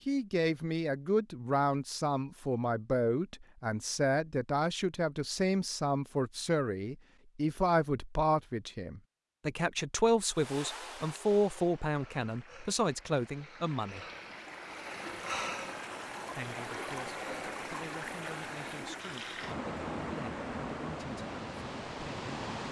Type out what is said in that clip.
He gave me a good round sum for my boat and said that I should have the same sum for Surrey if I would part with him. They captured 12 swivels and 4 £4 cannon, besides clothing and money.